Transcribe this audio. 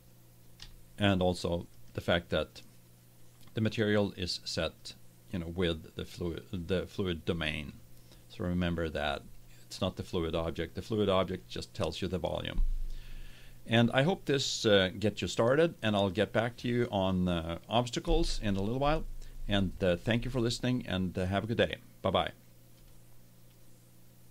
and also the fact that the material is set, with the fluid domain. So remember that it's not the fluid object. The fluid object just tells you the volume. And I hope this gets you started, and I'll get back to you on obstacles in a little while. And thank you for listening, and have a good day. Bye-bye.